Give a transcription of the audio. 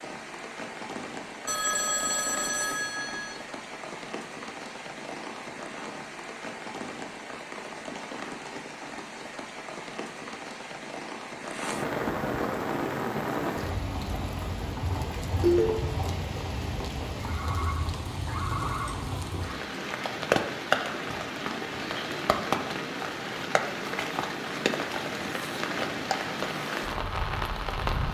(no speech)